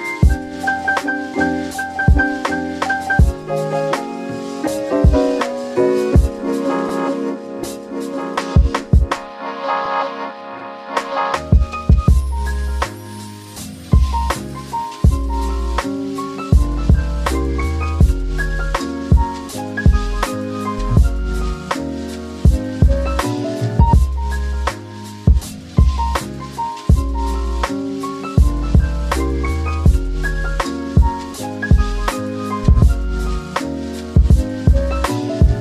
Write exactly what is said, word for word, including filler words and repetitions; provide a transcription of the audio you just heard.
(no speech)